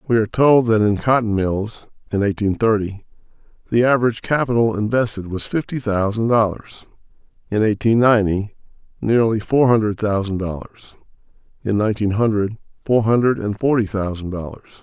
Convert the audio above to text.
We are told that in cotton mills in 1830, the average capital invested was $50,000. In 1890, nearly $400,000. In 1900, $440,000.